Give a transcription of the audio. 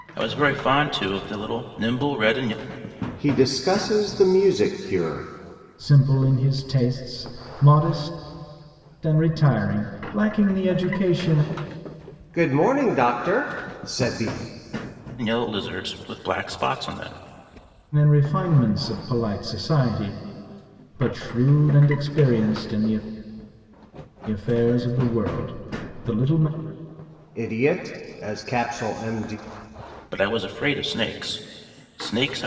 I was very fond, too, of the little nimble red and yellow. He discusses the music cure. Simple in his tastes, modest and retiring, lacking the education. Good morning, Doctor, said the yellow lizards with black spots on them. And refinements of polite society, but shrewd and experienced in the affairs of the world. The little idiot, as Capsule MD. But I was afraid of snakes. Snakes